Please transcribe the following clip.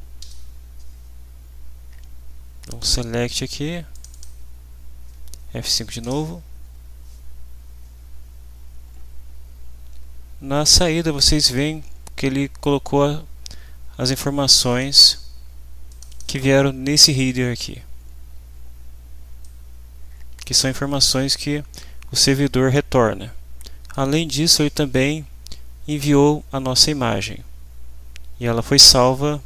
Então select aqui, F5 de novo. Na saída vocês veem que ele colocou as informações que vieram nesse header aqui, que são informações que o servidor retorna. Além disso, ele também enviou a nossa imagem e ela foi salva